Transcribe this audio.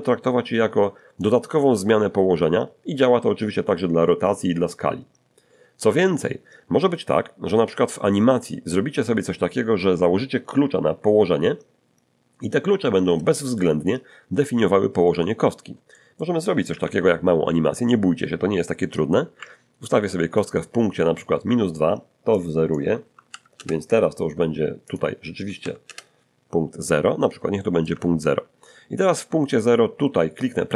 traktować je jako dodatkową zmianę położenia i działa to oczywiście także dla rotacji i dla skali. Co więcej, może być tak, że na przykład w animacji zrobicie sobie coś takiego, że założycie klucza na położenie i te klucze będą bezwzględnie definiowały położenie kostki. Możemy zrobić coś takiego jak małą animację, nie bójcie się, to nie jest takie trudne. Ustawię sobie kostkę w punkcie na przykład -2, to wzeruję, więc teraz to już będzie tutaj rzeczywiście punkt 0, na przykład niech to będzie punkt 0. I teraz w punkcie 0 tutaj kliknę